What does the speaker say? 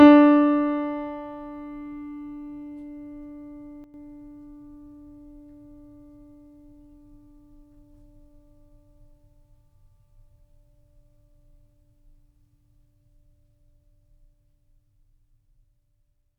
(no speech)